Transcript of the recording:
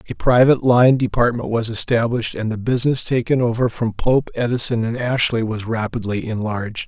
A private line department was established, and the business taken over from Pope, Edison, and Ashley was rapidly enlarged.